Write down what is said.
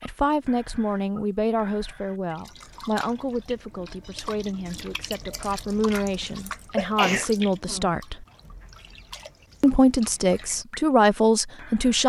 At 5 next morning, we bade our host farewell, my uncle with difficulty persuading him to accept a proper remuneration, and Hans signaled the start. Pointed sticks, 2 rifles, and 2